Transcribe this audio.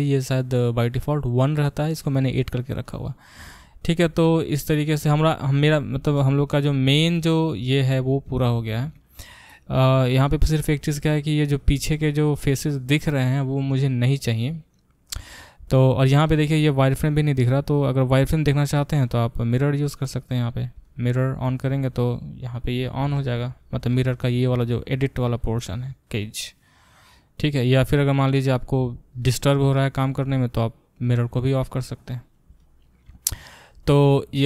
ये शायद by default 1 रहता है, इसको मैंने 8 करके रखा हुआ। ठीक है, तो इस तरीके से मेरा मतलब हम लोग का जो मेन जो ये है वो पूरा हो गया है। यहाँ पे सिर्फ एक चीज़ क्या है कि ये जो पीछे के जो फेसेस दिख रहे हैं वो मुझे नहीं चाहिए। तो और यहाँ पे देखिए ये वायर फ्रेम भी नहीं दिख रहा, तो अगर वायर फ्रेम देखना चाहते हैं तो आप मिरर यूज़ कर सकते हैं। यहाँ पे मिरर ऑन करेंगे तो यहाँ पे ये ऑन हो जाएगा, मतलब मिरर का ये वाला जो एडिट वाला पोर्शन है केज। ठीक है, या फिर अगर मान लीजिए आपको डिस्टर्ब हो रहा है काम करने में तो आप मिरर को भी ऑफ कर सकते हैं। तो ये